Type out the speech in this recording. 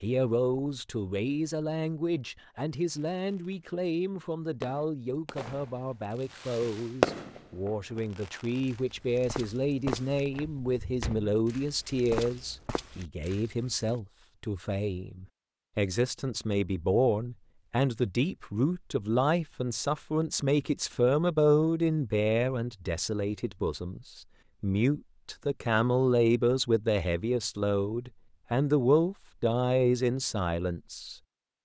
He arose to raise a language, and his land reclaim from the dull yoke of her barbaric foes, watering the tree which bears his lady's name with his melodious tears. He gave himself to fame. Existence may be born, and the deep root of life and sufferance make its firm abode in bare and desolated bosoms. Mute the camel labours with the heaviest load, and the wolf dies in silence.